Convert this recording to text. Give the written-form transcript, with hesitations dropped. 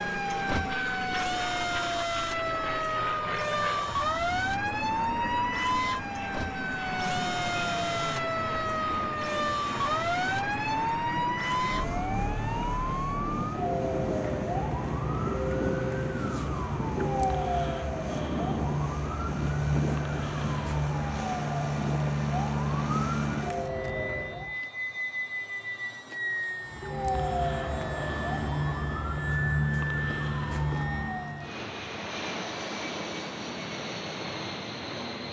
(no speech)